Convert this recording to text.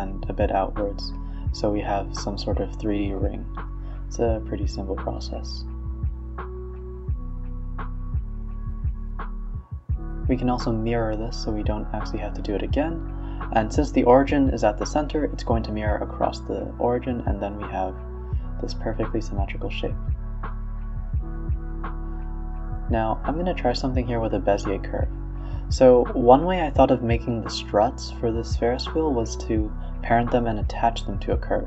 and a bit outwards, so we have some sort of 3D ring. It's a pretty simple process. We can also mirror this so we don't actually have to do it again. And since the origin is at the center, it's going to mirror across the origin, and then we have this perfectly symmetrical shape. Now, I'm going to try something here with a Bezier curve. So one way I thought of making the struts for this Ferris wheel was to parent them and attach them to a curve.